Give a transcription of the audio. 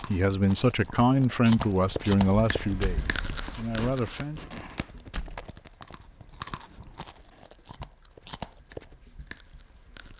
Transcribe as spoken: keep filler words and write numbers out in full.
He has been such a kind friend to us during the last few days, and I rather fancy.